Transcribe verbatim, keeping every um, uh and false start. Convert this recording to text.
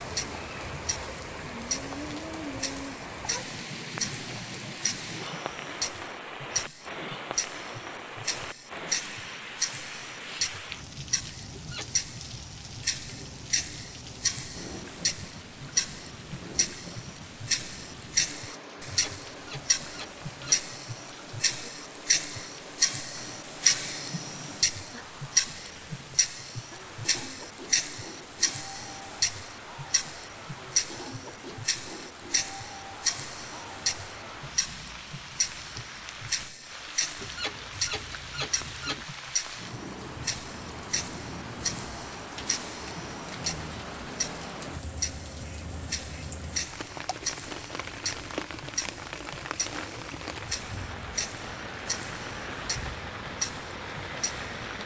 (no speech)